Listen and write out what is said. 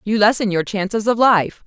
You lessen your chances of life.